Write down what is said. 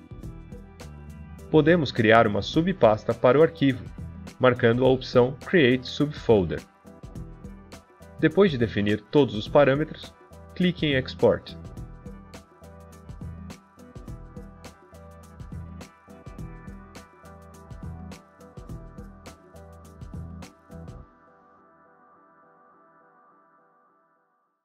Podemos criar uma subpasta para o arquivo, marcando a opção Create Subfolder. Depois de definir todos os parâmetros, clique em Export.